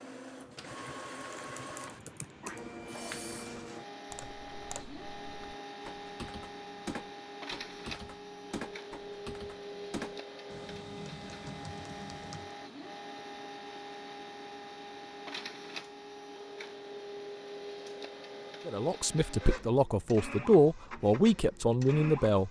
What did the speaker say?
Get a locksmith to pick the lock or force the door, while we kept on ringing the bell.